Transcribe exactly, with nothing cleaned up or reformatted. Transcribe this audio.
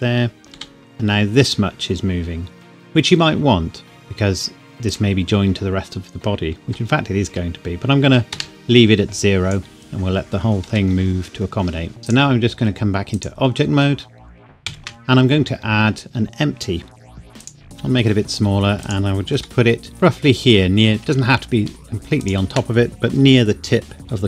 there, and now this much is moving, which you might want because this may be joined to the rest of the body, which in fact it is going to be, but I'm going to leave it at zero and we'll let the whole thing move to accommodate. So now I'm just going to come back into object mode and I'm going to add an empty. I'll make it a bit smaller and I will just put it roughly here near, it doesn't have to be completely on top of it, but near the tip of the